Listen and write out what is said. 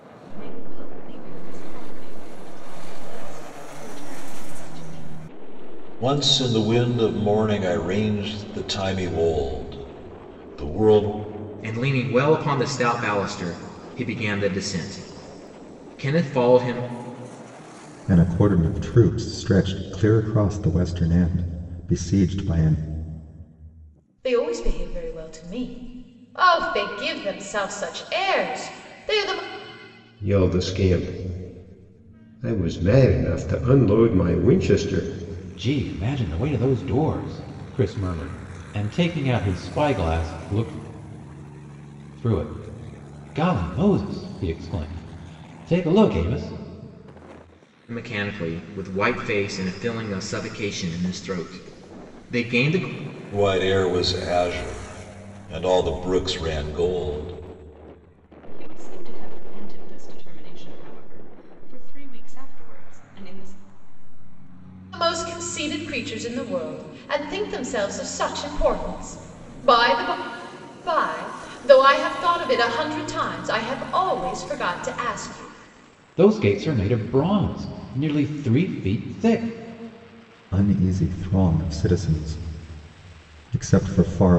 Once in the wind of morning I ranged the thymy wold, the world, and leaning well upon the stout baluster, he began the descent. Kenneth followed him, and a cordon of troops stretched clear across the western end, besieged by an... They always behave very well to me. Oh, if they give themselves such airs, they are the... yelled the scamp. I was mad enough to unload my Winchester. Gee, imagine the weight of those doors, Chris murmured, and taking out his spyglass, looked through it. Golly Moses, he exclaimed. Take a look, Amos. Mechanically, with white face and a feeling of suffocation in his throat, they gained the... White air was azure, and all the brooks ran gold. He would seem to have repented this determination, however, for 3 weeks afterwards, and in the most conceited creatures in the world, and think themselves of such importance. By, though I have thought of it 100 times, I have always forgot to ask you. Those gates are made of bronze, nearly 3 feet thick. Uneasy throng of citizens, except for far